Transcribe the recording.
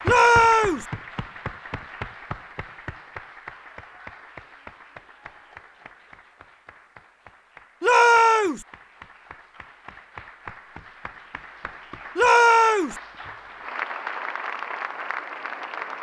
Nose! Nose! Nose!